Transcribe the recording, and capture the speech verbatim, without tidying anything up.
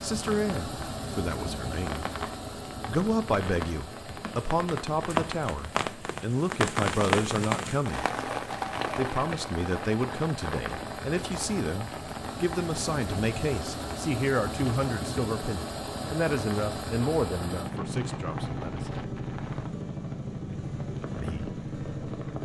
Sister Anne, for that was her name, go up, I beg you, upon the top of the tower, and look if my brothers are not coming. They promised me that they would come today, and if you see them, give them a sign to make haste. See, here are two hundred silver pennies, and that is enough, and more than enough for six drops of medicine.